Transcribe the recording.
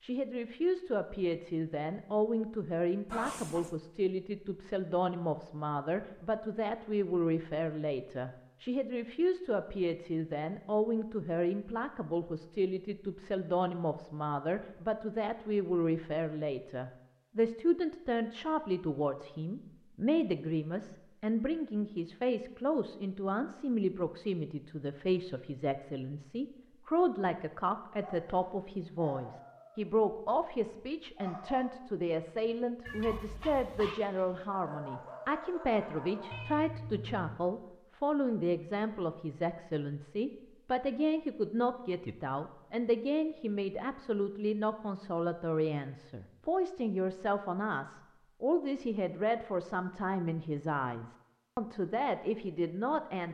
She had refused to appear till then, owing to her implacable hostility to Pseldonimov's mother, but to that we will refer later. She had refused to appear till then, owing to her implacable hostility to Pseldonimov's mother, but to that we will refer later. The student turned sharply towards him, made a grimace, and bringing his face close into unseemly proximity to the face of His Excellency, crowed like a cock at the top of his voice. He broke off his speech and turned to the assailant who had disturbed the general harmony. Akim Petrovich tried to chuckle, following the example of His Excellency, but again he could not get it out, and again he made absolutely no consolatory answer. Foisting yourself on us, all this he had read for some time in his eyes. On to that, if he did not answer